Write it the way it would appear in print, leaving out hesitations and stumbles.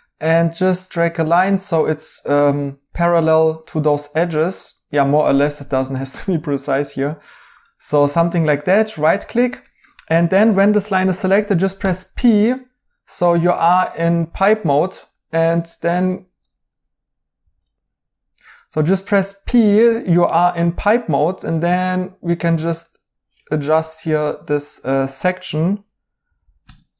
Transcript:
and just drag a line so it's parallel to those edges. Yeah, more or less, it doesn't have to be precise here. So something like that, right click. And then when this line is selected, just press P. So you are in pipe mode. And then, so just press P, you are in pipe mode. And then we can just adjust here this section.